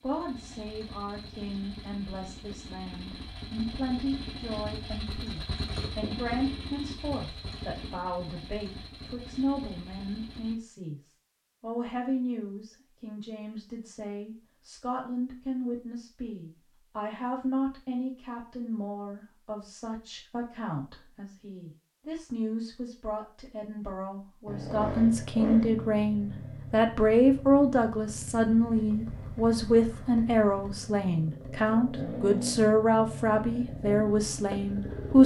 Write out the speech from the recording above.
God save our King, and bless this land, in plenty, joy, and peace, and grant henceforth that foul debate 'twixt noble men may cease. O heavy news, King James did say, Scotland can witness be, I have not any captain more of such account as he. This news was brought to Edinburgh, where Scotland's king did reign, that brave Earl Douglas suddenly was with an arrow slain. Count, good Sir Ralph Raby, there was slain, whose